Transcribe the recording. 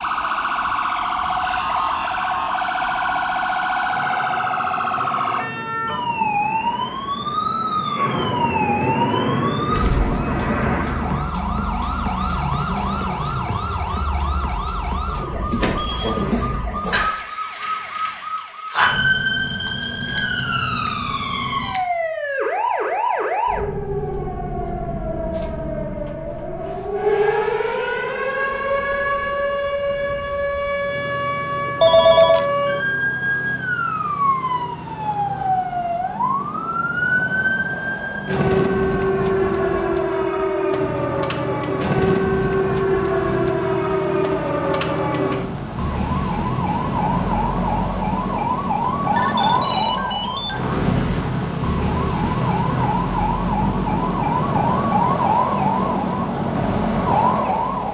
(no speech)